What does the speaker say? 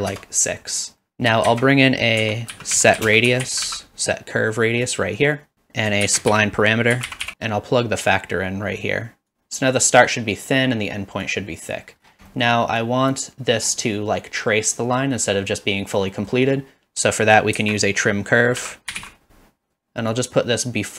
like 6. Now I'll bring in a set radius, set curve radius right here, and a spline parameter, and I'll plug the factor in right here. So now the start should be thin and the endpoint should be thick. Now I want this to like trace the line instead of just being fully completed. So for that we can use a trim curve. And I'll just put this before